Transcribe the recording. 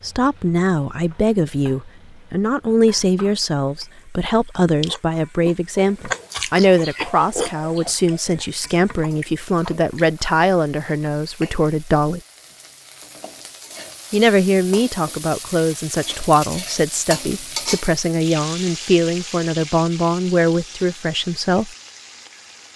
Stop now, I beg of you, and not only save yourselves, but help others by a brave example. I know that a cross cow would soon send you scampering if you flaunted that red tile under her nose, retorted Dolly. You never hear me talk about clothes and such twaddle, said Stuffy, suppressing a yawn and feeling for another bonbon wherewith to refresh himself.